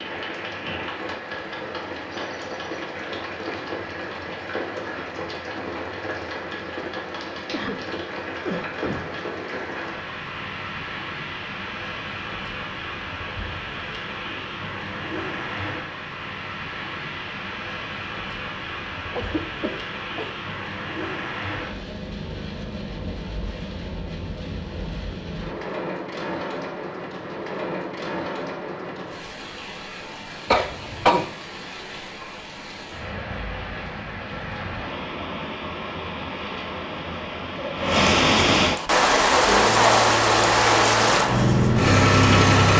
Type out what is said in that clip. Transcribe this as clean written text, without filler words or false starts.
(no speech)